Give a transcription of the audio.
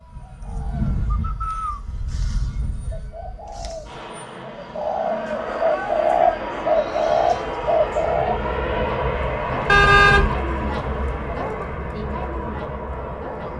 (no speech)